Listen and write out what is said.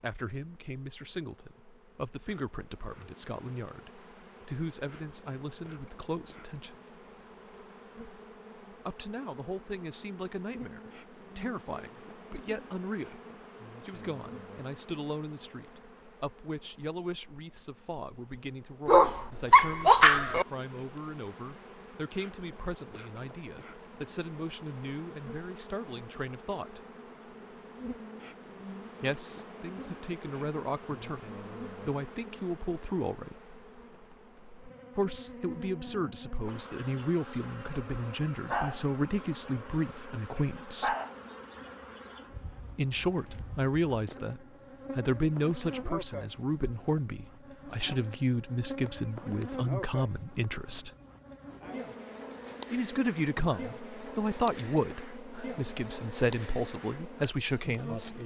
After him came Mr. Singleton, of the fingerprint department at Scotland Yard, to whose evidence I listened with close attention. Up to now, the whole thing has seemed like a nightmare. Terrifying, but yet unreal. She was gone, and I stood alone in the street, up which yellowish wreaths of fog were beginning to roll. As I turned the story of the crime over and over, there came to me presently an idea that set in motion a new and very startling train of thought. Yes, things have taken a rather awkward turn, though I think he will pull through all right. Of course, it would be absurd to suppose that any real feeling could have been engendered by so ridiculously brief an acquaintance. In short, I realized that, had there been no such person as Reuben Hornby, I should have viewed Miss Gibson with uncommon interest. "It is good of you to come, though I thought you would," Miss Gibson said impulsively, as we shook hands.